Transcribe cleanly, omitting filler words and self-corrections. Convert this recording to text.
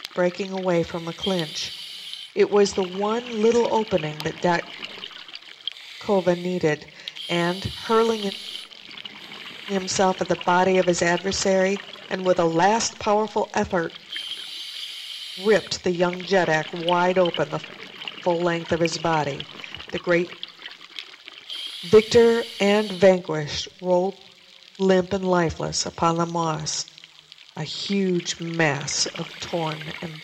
breaking away from a clinch. It was the one little opening that Datkova needed, and hurling himself at the body of his adversary, and with a last powerful effort, ripped the young Jeddak wide open the full length of his body. The great victor and vanquished rolled limp and lifeless upon the moss, a huge mass of torn and